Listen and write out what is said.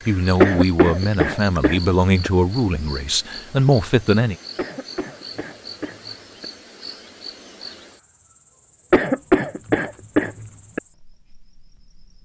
You know, we were men of family belonging to a ruling race, and more fit than any.